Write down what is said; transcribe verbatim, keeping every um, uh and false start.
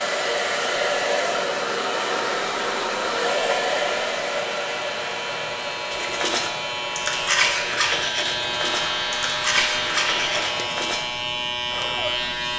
(no speech)